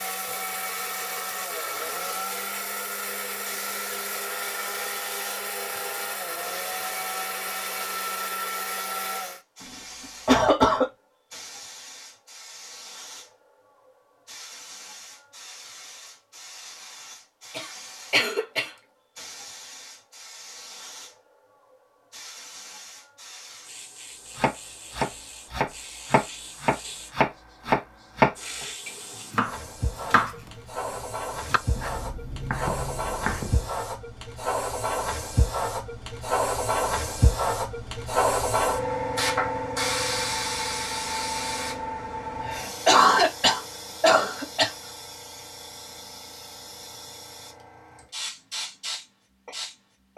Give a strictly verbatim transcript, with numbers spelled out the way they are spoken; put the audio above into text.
(no speech)